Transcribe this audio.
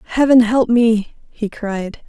Heaven help me, he cried.